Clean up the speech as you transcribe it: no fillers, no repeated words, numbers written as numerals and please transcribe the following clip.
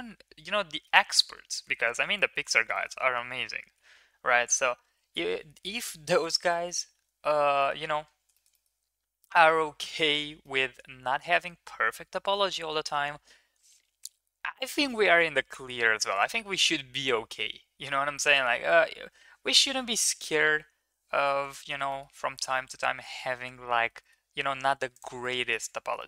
you know, the experts, because I mean the Pixar guys are amazing, right? So if those guys you know, are okay with not having perfect topology all the time, I think we are in the clear as well. I think we should be okay. You know what I'm saying? Like, we shouldn't be scared of, you know, from time to time having, like, you know, not the greatest topology.